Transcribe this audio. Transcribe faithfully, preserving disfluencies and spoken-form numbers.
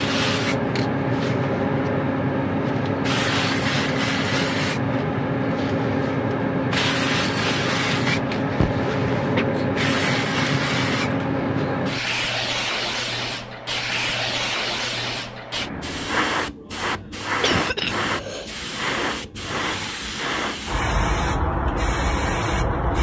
(no speech)